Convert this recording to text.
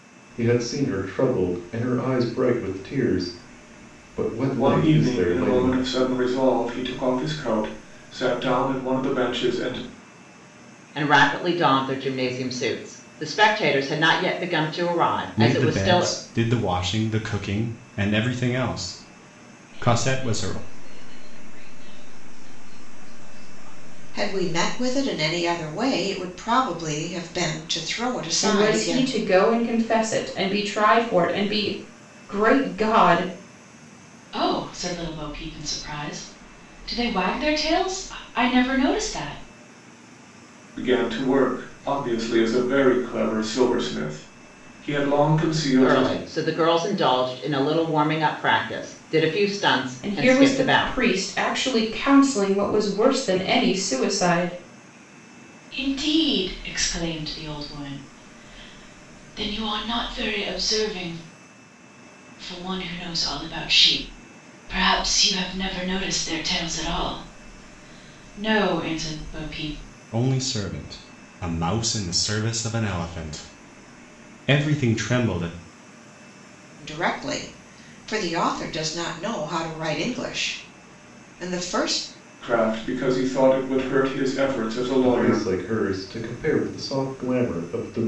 He had seen her troubled, and her eyes bright with tears. But what One evening, in a moment of sudden resolve, he took off his coat, sat down at one of the benches, and rapidly donned their gymnasium suits. The spectators had not yet begun to arrive, as it was still... did the washing, the cooking, and everything else. Cosette was her... Had we met with it in any other way, it would probably have been to throw it aside. And was he to go and confess it, and be tried for it, and be... Great God! Oh, said little Bo Peep in surprise. Do they wag their tails? I never noticed that. Began to work, obviously as a very clever silversmith. He had long concealed... Early, so the girls indulged in a little warming-up practice, did a few stunts, and here was the priest actually counseling what was worse than any suicide. Indeed, exclaimed the old woman. Then you are not very observing for one who knows all about sheep. Perhaps you have never noticed their tails at all. No, answered Bo Peep. Only servant, a mouse in the service of an elephant. Everything trembled at... Directly, for the author does not know how to write English. And the first... craft because he thought it would hurt his efforts as a lawyer. Like hers to compare with the soft glamour of the